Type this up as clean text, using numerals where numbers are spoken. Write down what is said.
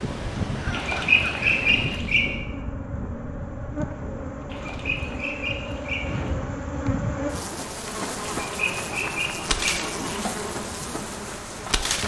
(no speech)